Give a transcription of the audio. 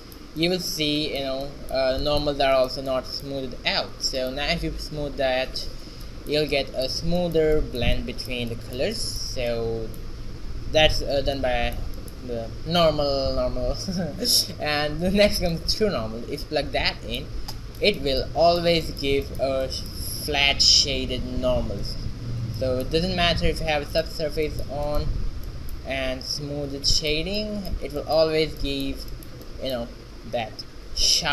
you will see, normals are also not smoothed out. So now if you smooth that, you'll get a smoother blend between the colors. So that's done by the normal and the next comes true normal. If you plug that in, it will always give a flat shaded normals. So it doesn't matter if you have a subsurface on and smoothed shading, it will always give that sharp